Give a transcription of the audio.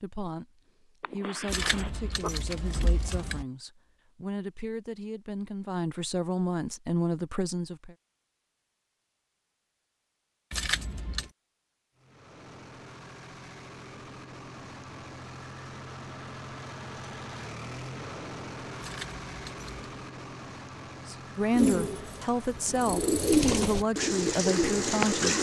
DuPont, he recited some particulars of his late sufferings, when it appeared that he had been confined for several months in one of the prisons of Paris. Grandeur, health itself, is the luxury of a pure conscience.